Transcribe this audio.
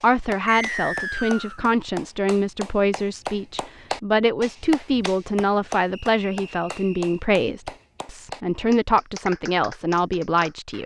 Arthur had felt a twinge of conscience during Mr. Poyser's speech, but it was too feeble to nullify the pleasure he felt in being praised. And turn the talk to something else, and I'll be obliged to you.